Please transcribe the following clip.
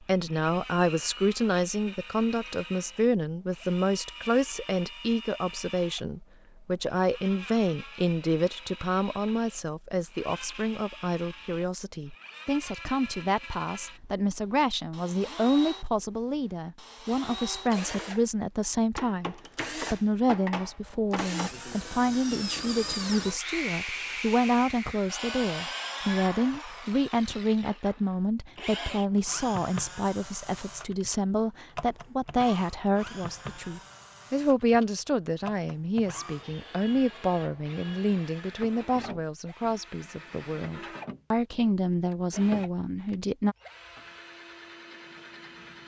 And now I was scrutinizing the conduct of Miss Vernon with the most close and eager observation, which I in vain endeavoured to palm on myself as the offspring of idle curiosity. Things had come to that pass that Mr. Gresham was the only possible leader. One of his friends had risen at the same time, but Noureddin was before him, and finding the intruder to be the steward, he went out and closed the door. Noureddin, re-entering at that moment, they plainly saw, in spite of his efforts to dissemble, that what they had heard was the truth. It will be understood that I am here speaking only of borrowing and lending between the Butterwells and Crosbys of the world. In our kingdom there was no one who did not